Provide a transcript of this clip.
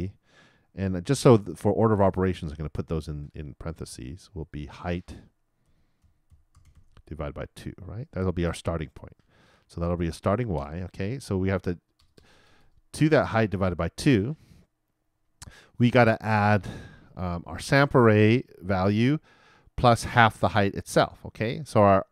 And just so for order of operations, I'm going to put those in parentheses, will be height divided by 2, right? That'll be our starting point. So that'll be a starting y, okay? So we have to that height divided by 2, we got to add our sample array value plus half the height itself, okay? So